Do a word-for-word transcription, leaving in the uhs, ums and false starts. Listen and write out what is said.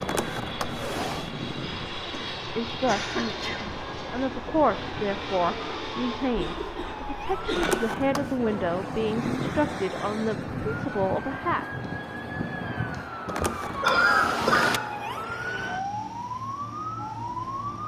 is thus and of course, therefore, maintained. The protection of the head of the window being constructed on the principle of a hat.